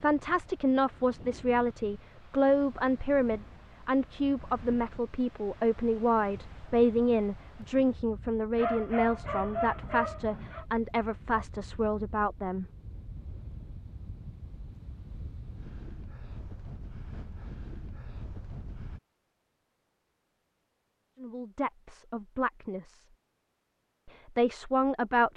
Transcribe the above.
Fantastic enough was this reality, globe and pyramid and cube of the metal people opening wide, bathing in, drinking from the radiant maelstrom that faster and ever faster swirled about them. Depths of blackness. They swung about